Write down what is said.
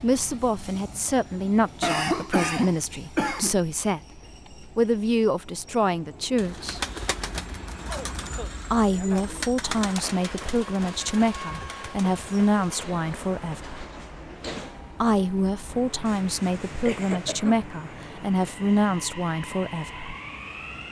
Mr. Boffin had certainly not joined the present ministry, so he said, with a view of destroying the church. I, who have 4 times made the pilgrimage to Mecca and have renounced wine forever. I, who have 4 times made the pilgrimage to Mecca and have renounced wine forever.